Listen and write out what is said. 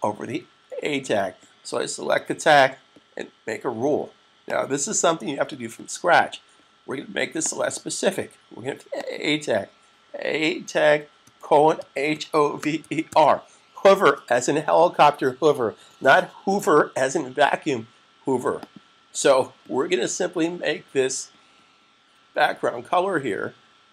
over the A tag. So I select the tag and make a rule. Now this is something you have to do from scratch. We're going to make this less specific. We're going to have A tag. A tag colon HOVER. Hover as in helicopter hover, not Hoover as in vacuum Hoover. So we're going to simply make this background color here